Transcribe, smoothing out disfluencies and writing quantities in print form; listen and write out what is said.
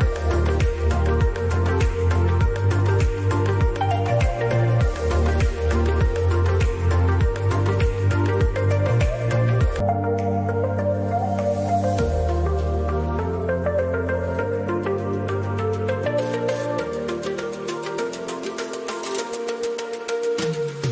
(no speech)